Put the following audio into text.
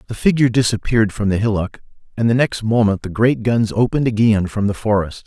The figure disappeared from the hillock, and the next moment the great guns opened again from the forest.